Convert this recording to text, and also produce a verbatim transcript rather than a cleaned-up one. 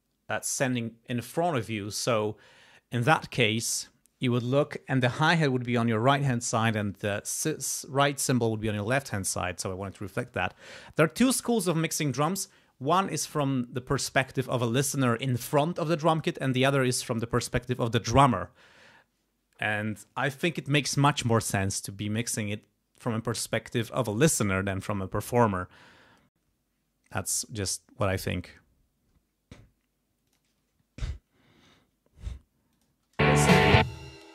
that's standing in front of you. So in that case, you would look and the hi-hat would be on your right-hand side and the right cymbal would be on your left-hand side. So I wanted to reflect that. There are two schools of mixing drums. One is from the perspective of a listener in front of the drum kit, and the other is from the perspective of the drummer. And I think it makes much more sense to be mixing it from a perspective of a listener than from a performer. That's just what I think.